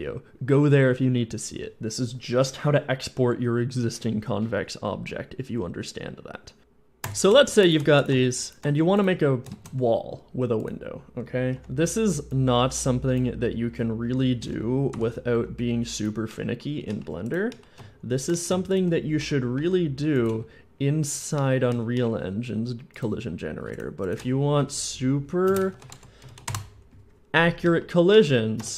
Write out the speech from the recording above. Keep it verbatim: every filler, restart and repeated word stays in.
Go there if you need to see it. This is just how to export your existing convex object, if you understand that. So let's say you've got these and you want to make a wall with a window, okay? This is not something that you can really do without being super finicky in Blender. This is something that you should really do inside Unreal Engine's collision generator. But if you want super accurate collisions,